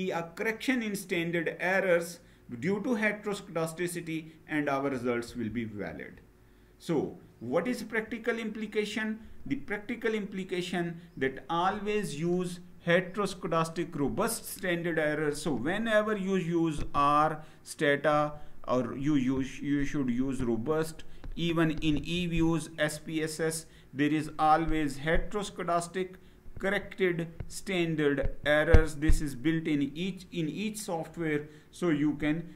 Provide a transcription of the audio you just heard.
a correction in standard errors due to heteroscedasticity, and our results will be valid. So what is practical implication? The practical implication that always use heteroscedastic robust standard errors. So whenever you use R, stata, or you should use robust. Even in EViews, SPSS, there is always heteroscedastic corrected standard errors. This is built in each software, so you can